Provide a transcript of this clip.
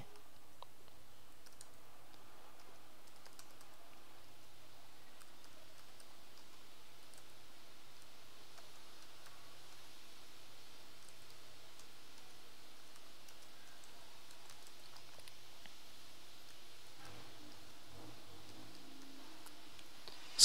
(no speech)